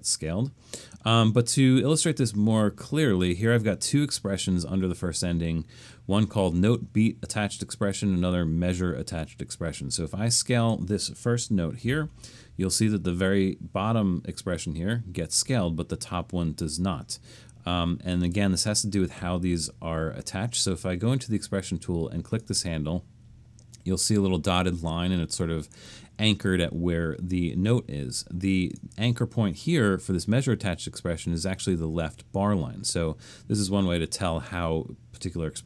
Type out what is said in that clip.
scaled. But to illustrate this more clearly, here I've got two expressions under the first ending, one called note beat attached expression, another measure attached expression. So if I scale this first note here, you'll see that the very bottom expression here gets scaled, but the top one does not. And again, this has to do with how these are attached. So if I go into the expression tool and click this handle, you'll see a little dotted line, and it's sort of anchored at where the note is. The anchor point here for this measure attached expression is actually the left bar line. So this is one way to tell how particular expression